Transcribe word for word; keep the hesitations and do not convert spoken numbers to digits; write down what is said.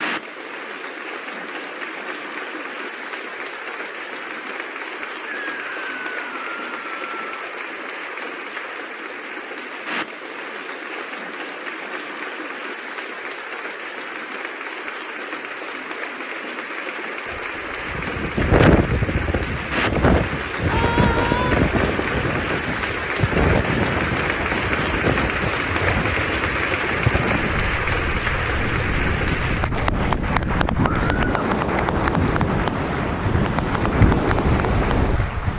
(no speech)